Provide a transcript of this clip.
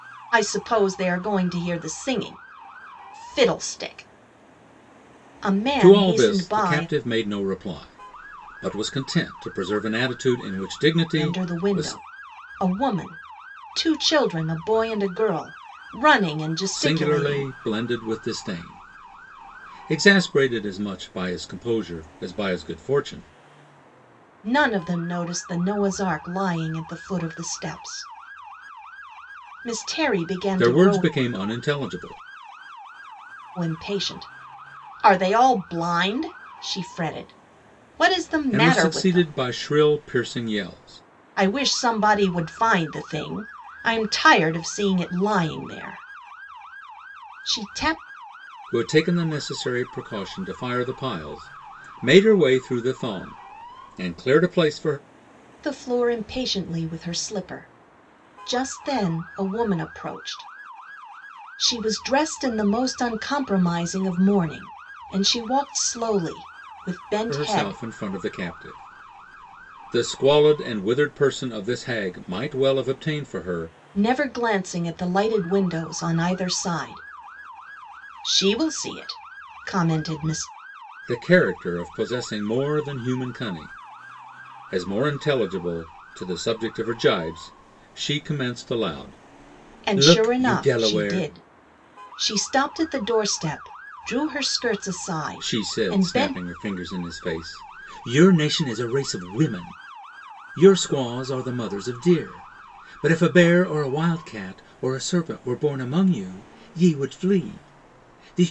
I suppose they are going to hear the singing. Fiddlestick! A man to all this, the captive made no reply, but was content to preserve an attitude in which dignity Under the window, a woman, 2 children, a boy and a girl, running and gesticulating. Singularly blended with disdain. Exasperated as much by his composure as by his good fortune. None of them noticed the Noah's Ark lying at the foot of the steps. Miss Terry began to grow... Their words became unintelligible. Impatient. Are they all blind? She fretted. What is the matter with them? And was succeeded by shrill, piercing yells. I wish somebody would find the thing. I am tired of seeing it lying there. She tapped... Who had taken the necessary precaution to fire the piles, made her way through the throng, and cleared a place for her. The floor impatiently with her slipper. Just then a woman approached. She was dressed in the most uncompromising of mourning, and she walked slowly, with bent head. Herself in front of the captive. The squalid and withered person of this hag might well have obtained for her, never glancing at the lighted windows on either side. She will see it, commented Miss. The character of possessing more than human cunning. As more intelligible to the subject of her jibes, she commenced aloud. And sure enough, she did. She stopped at the doorstep, drew her skirts aside, she said, and snapping her fingers in his face. Your nation is a race of women. Your squaws are the mothers of deer. But if a bear or a wildcat or a serpent were born among you, ye would flee.